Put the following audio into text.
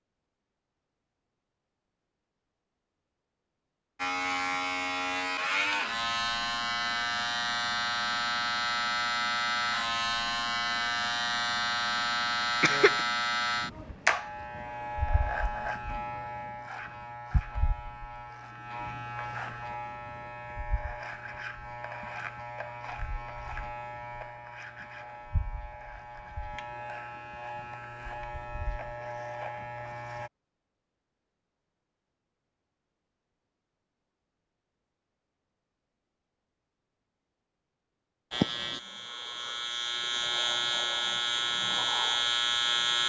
(no speech)